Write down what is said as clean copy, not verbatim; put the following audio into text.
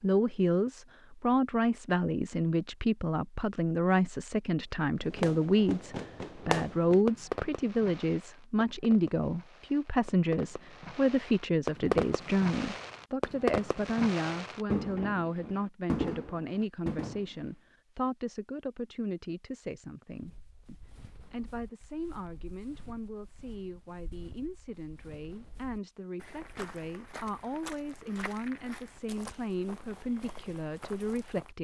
Low hills, broad rice valleys in which people are puddling the rice a second time to kill the weeds, bad roads, pretty villages, much indigo, few passengers were the features of the day's journey. Dr. de Espadaña, who until now had not ventured upon any conversation, thought this a good opportunity to say something. And by the same argument one will see why the incident ray and the reflected ray are always in one and the same plane perpendicular to the reflecting